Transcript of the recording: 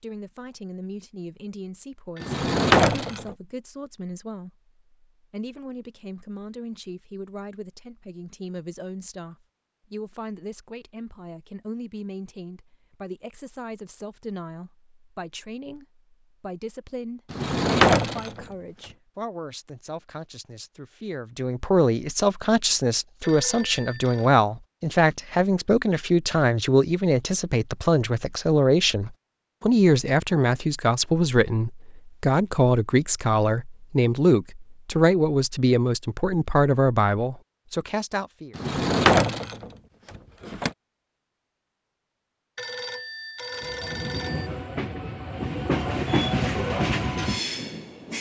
during the fighting and the mutiny of Indian sepoys, he proved himself a good swordsman as well. And even when he became commander-in-chief, he would ride with a tent-pegging team of his own staff. You will find that this great empire can only be maintained by the exercise of self-denial, by training, by discipline, and by courage. Far worse than self-consciousness through fear of doing poorly is self-consciousness through assumption of doing well. In fact, having spoken a few times, you will even anticipate the plunge with acceleration. 20 years after Matthew's Gospel was written, God called a Greek scholar named Luke to write what was to be a most important part of our Bible. So cast out fear.